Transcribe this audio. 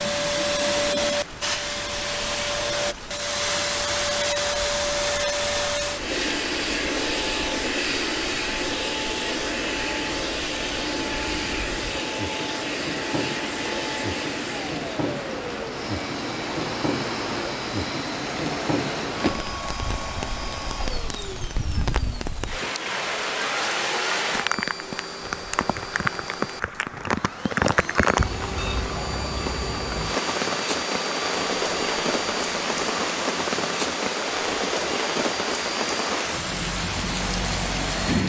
(no speech)